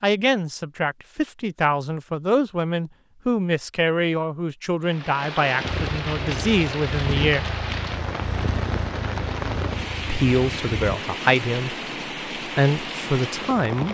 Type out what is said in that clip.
I again subtract 50,000 for those women who miscarry or whose children die by accident or disease within the year. Peels to the barrel to hide him, and for the time,